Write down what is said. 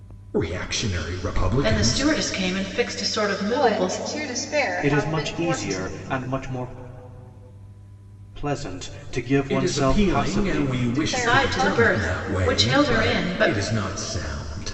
Reactionary Republicans. And the stewardess came and fixed a sort of movable... Would, to despair, it is much easier and much more pleasant to give oneself passively and we wish tied to the berth, which held her in, but... It is not sound.